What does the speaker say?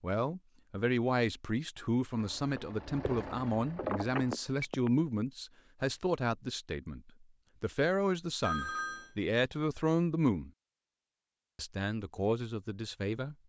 Well, a very wise priest who, from the summit of the Temple of Ammon, examines celestial movements, has thought out this statement. The pharaoh is the sun, the heir to the throne the moon. Understand the causes of the disfavor?